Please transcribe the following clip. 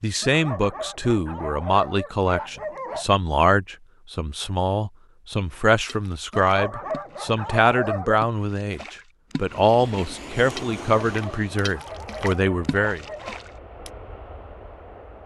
These same books, too, were a motley collection, some large, some small, some fresh from the scribe, some tattered and brown with age, but all most carefully covered and preserved, for they were very,